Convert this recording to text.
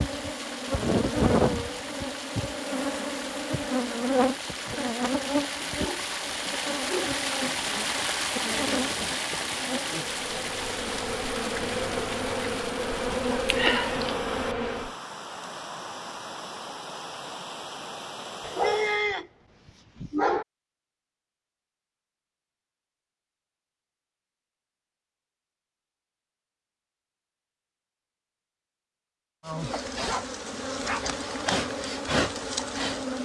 Oh.